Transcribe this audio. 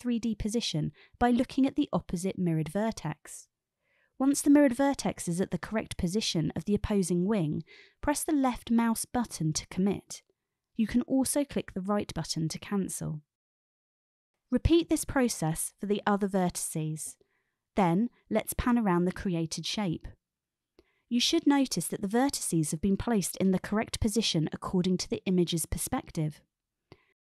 3D position by looking at the opposite mirrored vertex. Once the mirrored vertex is at the correct position of the opposing wing, press the left mouse button to commit. You can also click the right button to cancel. Repeat this process for the other vertices. Then, let's pan around the created shape. You should notice that the vertices have been placed in the correct position according to the image's perspective.